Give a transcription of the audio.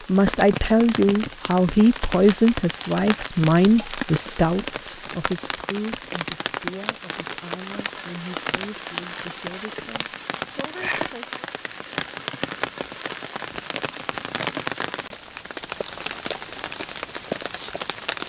Must I tell you how he poisoned his wife's mind with doubts of his truth and despair of his honor when he briefly deserted her?